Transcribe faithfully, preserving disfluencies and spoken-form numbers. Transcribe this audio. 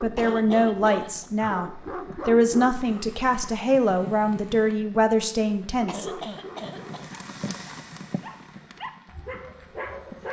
But there were no lights now. There was nothing to cast a halo round the dirty, weather-stained tents.